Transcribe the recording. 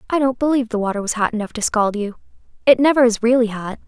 I don't believe the water was hot enough to scald you. It never is really hot.